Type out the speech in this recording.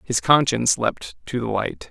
His conscience leapt to the light.